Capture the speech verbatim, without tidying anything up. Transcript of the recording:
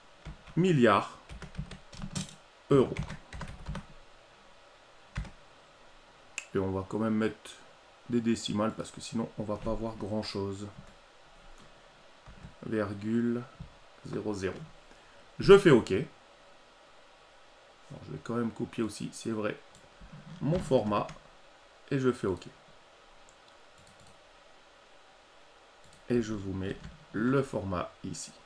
milliards d'euros. Et on va quand même mettre des décimales parce que sinon on va pas voir grand chose. Virgule zéro zéro. Je fais OK. Alors, je vais quand même copier aussi, c'est vrai, mon format. Et je fais OK. Et je vous mets le format ici.